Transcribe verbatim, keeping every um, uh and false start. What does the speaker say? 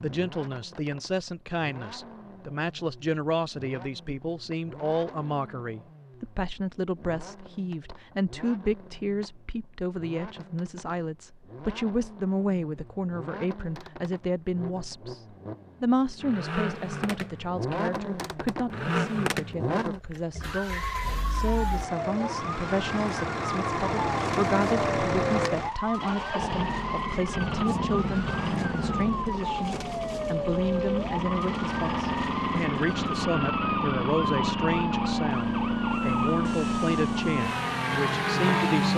The gentleness, the incessant kindness, the matchless generosity of these people seemed all a mockery. The passionate little breast heaved, and two big tears peeped over the edge of Missus eyelids, but she whisked them away with the corner of her apron as if they had been wasps. The master, in his first estimate of the child's character, could not conceive that she had never possessed a doll. So the savants and professionals of the Smith's Cottage were gathered to witness that time-honored custom of placing timid children in a constrained position and bullying them as in a witness box. And reached the summit, there arose a strange sound, a mournful, plaintive chant, which seemed to be